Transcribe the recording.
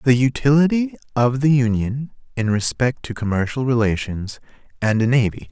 The utility of the Union in respect to commercial relations and a navy